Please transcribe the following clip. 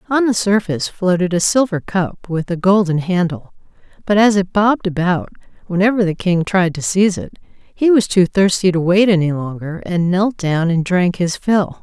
On the surface floated a silver cup with a golden handle, but as it bobbed about, whenever the king tried to seize it, he was too thirsty to wait any longer and knelt down and drank his fill.